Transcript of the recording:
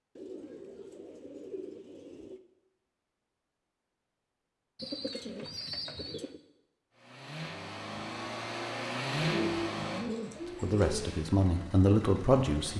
With the rest of his money and the little produce he